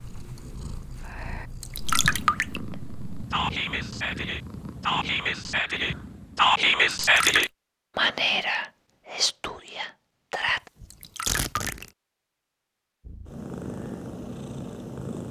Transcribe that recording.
Manera, estudia, trata.